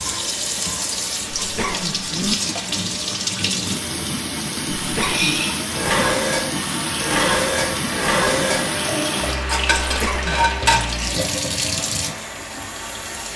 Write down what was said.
(no speech)